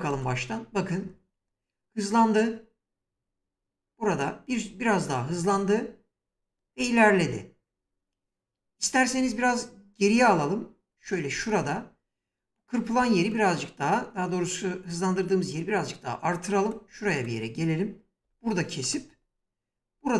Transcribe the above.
bakalım baştan. Bakın hızlandı. Burada biraz daha hızlandı ve ilerledi. İsterseniz biraz geriye alalım. Şöyle şurada kırpılan yeri birazcık daha doğrusu hızlandırdığımız yeri birazcık daha artıralım. Şuraya bir yere gelelim. Burada kesip burada